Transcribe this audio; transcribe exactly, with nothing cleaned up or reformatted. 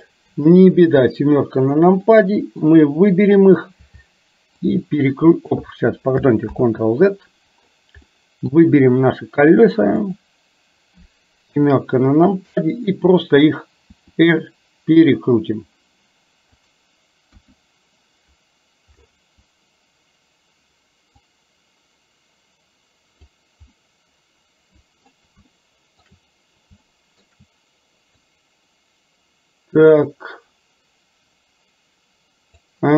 Не беда, семерка на нампаде. Мы выберем их и перекрутим. Оп, сейчас, пардоньте, контрол зет. Выберем наши колеса. Семерка на нампаде и просто их перекрутим. Так.